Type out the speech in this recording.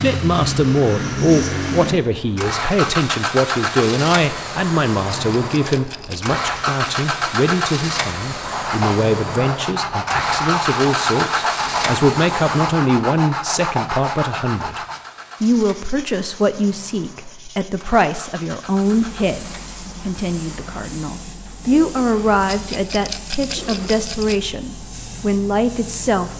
Let Master More, or whatever he is, pay attention to what he's doing, and I and my master will give him as much outing ready to his hand, in the way of adventures and accidents of all sorts, as would make up not only 1/2 part, but 100. You will purchase what you seek at the price of your own head, continued the cardinal. You are arrived at that pitch of desperation when life itself